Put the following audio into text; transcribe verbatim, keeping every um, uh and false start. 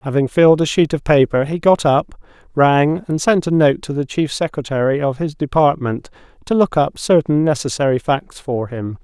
Having filled a sheet of paper, he got up, rang, and sent a note to the chief secretary of his department to look up certain necessary facts for him.